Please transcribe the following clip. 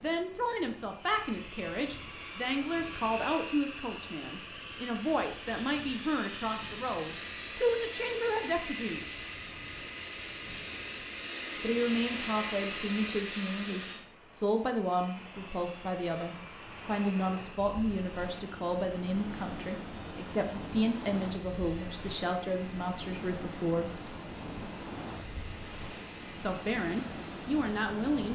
Then, throwing himself back in his carriage, Danglars called out to his coachman, in a voice that might be heard across the road, "To the Chamber of Deputies!" But he remains halfway between the two communities, sold by the one, repulsed by the other, finding not a spot in the universe to call by the name of country, except the faint image of a home which the shelter of his master's roof affords. "Of Baron, you are not willing